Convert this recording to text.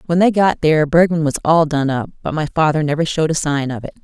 When they got there, Bergman was all done up, but my father never showed a sign of it.